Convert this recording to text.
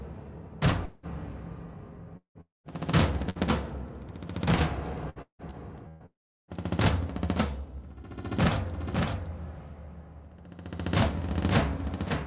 (no speech)